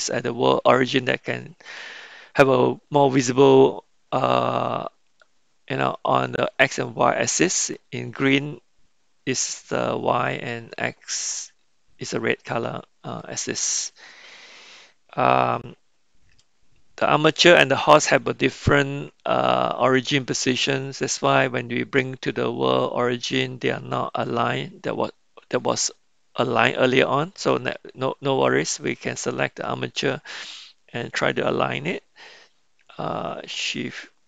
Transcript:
at the world origin that can have a more visible on the X and Y axis. In green is the Y and X is a red color axis. The armature and the horse have a different origin positions. That's why when we bring to the world origin, they are not aligned. That was aligned earlier on. So no worries. We can select the armature and try to align it. Shift